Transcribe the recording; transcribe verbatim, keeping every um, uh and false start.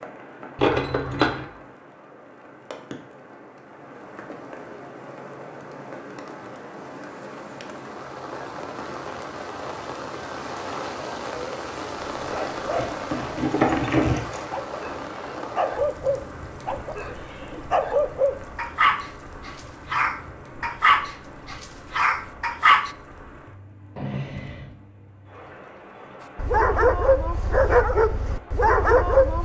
(no speech)